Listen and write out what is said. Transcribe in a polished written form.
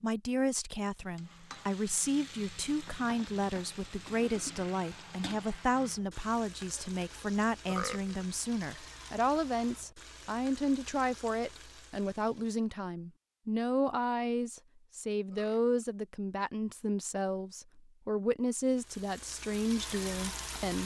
My dearest Catherine, I received your 2 kind letters with the greatest delight and have 1,000 apologies to make for not answering them sooner. At all events, I intend to try for it, and without losing time. No eyes, save those of the combatants themselves, were witnesses to that strange duel. N.